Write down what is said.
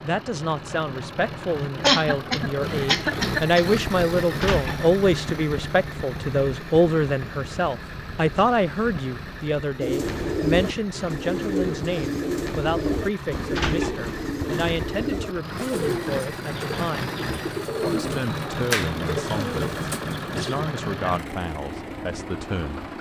That does not sound respectful in a child of your age, and I wish my little girl always to be respectful to those older than herself. I thought I heard you, the other day, mention some gentleman's name without the prefix of Mr., and I intended to reprove you for it at the time. This term Turling and Songford, as long as regard fowls, that's the term.